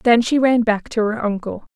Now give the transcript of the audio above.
Then she ran back to her uncle.